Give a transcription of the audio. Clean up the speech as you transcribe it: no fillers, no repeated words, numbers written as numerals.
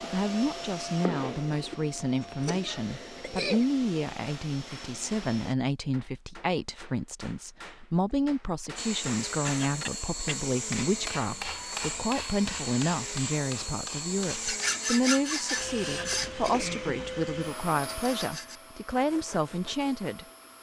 I have not just now the most recent information, but in the year 1857 and 1858, for instance, mobbing and prosecutions growing out of a popular belief in witchcraft were quite plentiful enough in various parts of Europe. The manoeuvre succeeded, for Osterbridge, with a little cry of pleasure, declared himself enchanted.